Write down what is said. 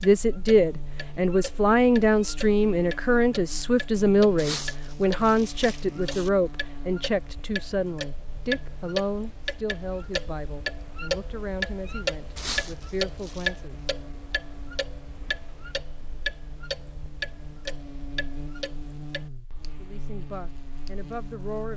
This it did, and was flying downstream in a current as swift as a mill race, when Hans checked it with the rope, and checked too suddenly. Dick, alone, still held his Bible, and looked around him as he went, with fearful glances. Releasing Buck, and above the roar